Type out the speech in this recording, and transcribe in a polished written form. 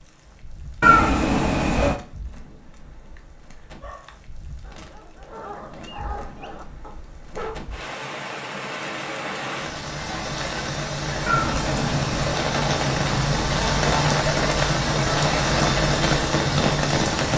(no speech)